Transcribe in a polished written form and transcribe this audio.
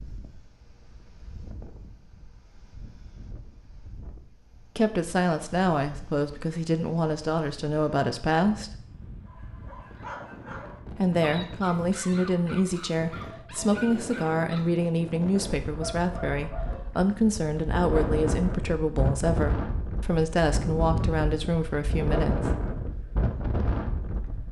Kept his silence now, I suppose, because he didn't want his daughters to know about his past. And there, calmly seated in an easy chair, smoking a cigar and reading an evening newspaper was Rathbury, unconcerned and outwardly as imperturbable as ever, from his desk and walked around his room for a few minutes.